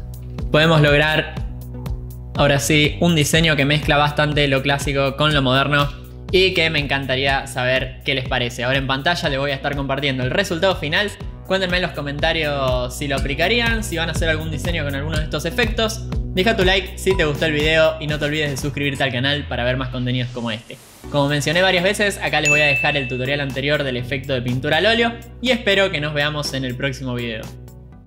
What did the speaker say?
podemos lograr, ahora sí, un diseño que mezcla bastante lo clásico con lo moderno y que me encantaría saber qué les parece. Ahora en pantalla les voy a estar compartiendo el resultado final. Cuéntenme en los comentarios si lo aplicarían, si van a hacer algún diseño con alguno de estos efectos. Deja tu like si te gustó el video y no te olvides de suscribirte al canal para ver más contenidos como este. Como mencioné varias veces, acá les voy a dejar el tutorial anterior del efecto de pintura al óleo y espero que nos veamos en el próximo video.